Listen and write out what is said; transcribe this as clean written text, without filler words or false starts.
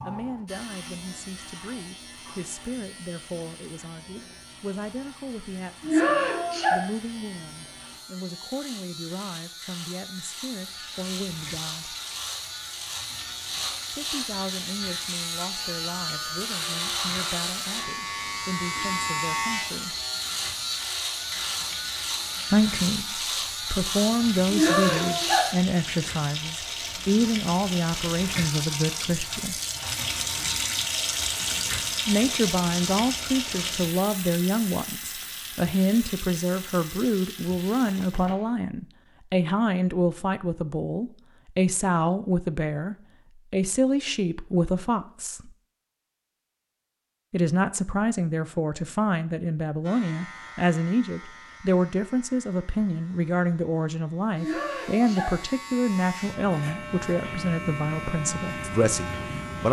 A man died when he ceased to breathe. His spirit, therefore, it was argued, was identical with the atmosphere, the moving wind, and was accordingly derived from the atmospheric or wind god. 50,000 Englishmen lost their lives willingly near Battle Abbey in defense of their country. 19. Perform those duties and exercises, even all the operations of a good Christian. Nature binds all creatures to love their young ones. A hen, to preserve her brood, will run upon a lion. A hind will fight with a bull, a sow with a bear, a silly sheep with a fox. It is not surprising, therefore, to find that in Babylonia, as in Egypt, there were differences of opinion regarding the origin of life and the particular natural element which represented the vital principle. Dressing.